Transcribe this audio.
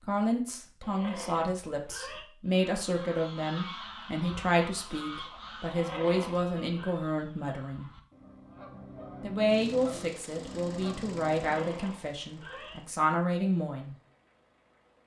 Carlin's tongue sought his lips, made a circuit of them, and he tried to speak, but his voice was an incoherent muttering. The way you'll fix it will be to write out a confession, exonerating Moyne.